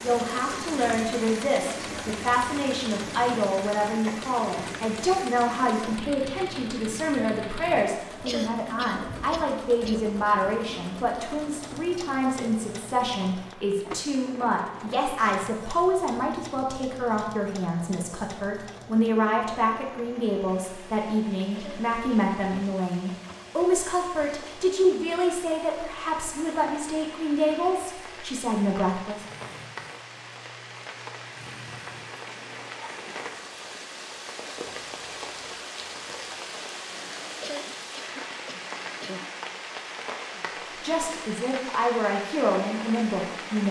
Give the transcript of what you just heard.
You'll have to learn to resist the fascination of idol, whatever you call it. I don't know how you can pay attention to the sermon or the prayers when you have it on. I like babies in moderation, but twins 3 times in succession is too much. Yes, I suppose I might as well take her off your hands, Miss Cuthbert. When they arrived back at Green Gables that evening, Matthew met them in the lane. Oh, Miss Cuthbert, did you really say that perhaps you would let me stay at Green Gables? She said in a breathless. Just as if I were a heroine in a book, you know.